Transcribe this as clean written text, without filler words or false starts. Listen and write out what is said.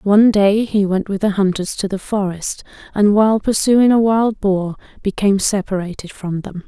One day he went with the hunters to the forest, and while pursuing a wild boar, became separated from them.